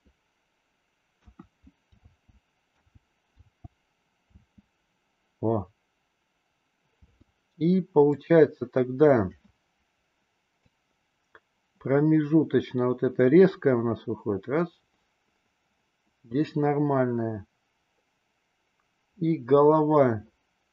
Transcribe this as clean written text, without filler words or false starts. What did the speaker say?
О. И получается тогда промежуточно вот это резкое у нас выходит. Раз. Здесь нормальная. И голова